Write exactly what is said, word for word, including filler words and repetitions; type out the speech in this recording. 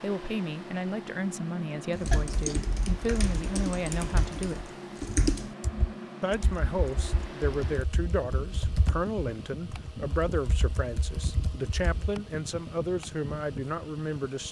They will pay me, and I'd like to earn some money as the other boys do, and fiddling is the only way I know how to do it. Besides my host, there were their two daughters, Colonel Linton, a brother of Sir Francis, the chaplain, and some others whom I do not remember to